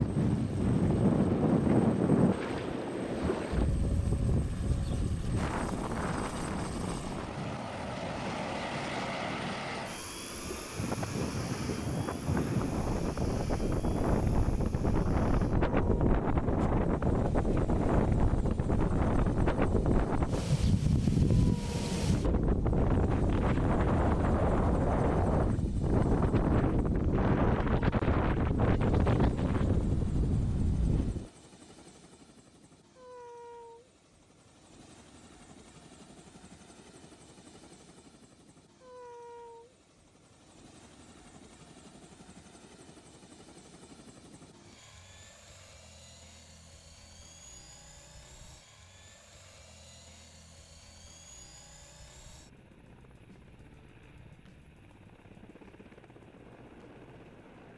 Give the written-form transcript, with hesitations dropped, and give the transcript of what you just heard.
(no speech)